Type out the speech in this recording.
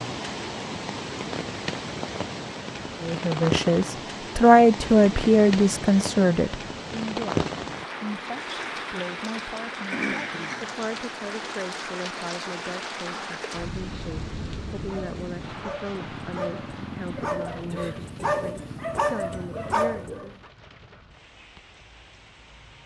Her wishes tried to appear disconcerted. In fact, played my part in the party very graceful and part of your dark face was slightly shaped, hoping that will actually go under help of not nervous display. Sorry,